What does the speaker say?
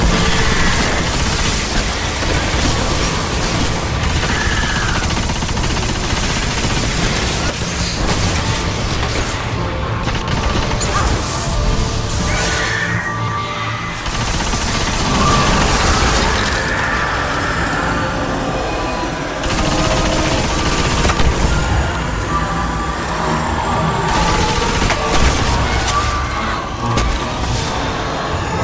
(no speech)